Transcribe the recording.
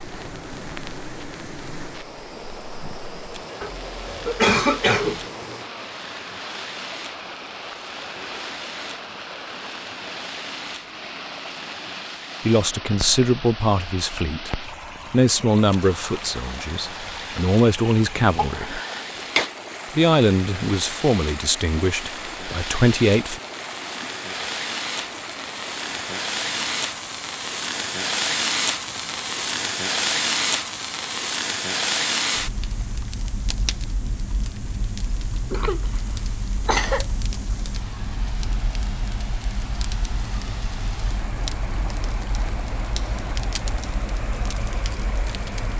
He lost a considerable part of his fleet, no small number of foot soldiers, and almost all his cavalry. The island was formerly distinguished by 28